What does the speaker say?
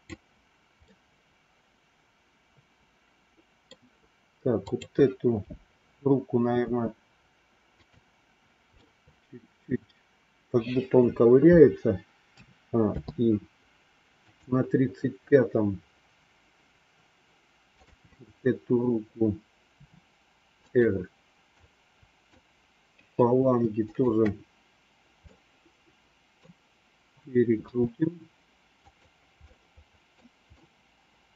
Так, вот эту руку, наверное, чуть-чуть, как будто он ковыряется. И на 35-м эту руку R фаланги тоже перекрутим.